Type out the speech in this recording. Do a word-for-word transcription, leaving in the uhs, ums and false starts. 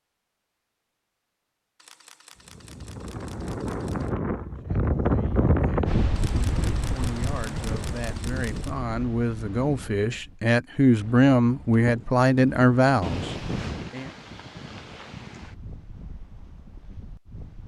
Very fond with the goldfish, at whose brim we had plighted our vows.